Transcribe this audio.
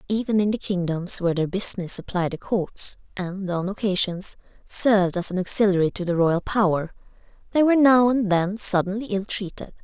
even in the kingdoms where their business supplied the courts and, on occasions, served as an auxiliary to the royal power, they were now and then suddenly ill-treated.